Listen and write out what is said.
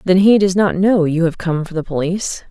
Then he does not know you have come for the police?